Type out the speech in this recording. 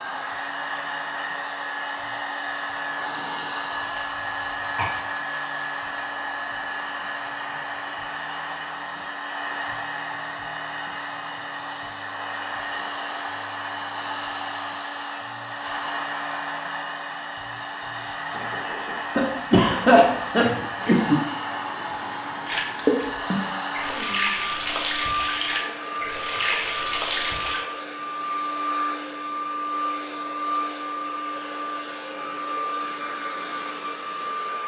(no speech)